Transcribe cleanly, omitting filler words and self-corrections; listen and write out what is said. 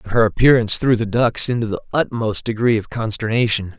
Her appearance threw the ducks into the utmost degree of consternation.